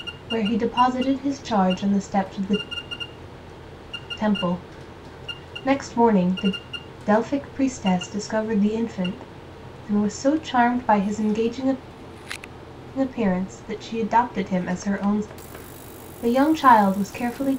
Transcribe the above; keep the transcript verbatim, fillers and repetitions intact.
where he deposited his charge on the steps of the temple. Next morning the Delphic priestess discovered the infant, and was so charmed by his engaging appearance that she adopted him as her own son. The young child was carefully